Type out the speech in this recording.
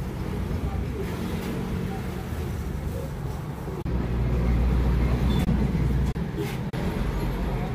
(no speech)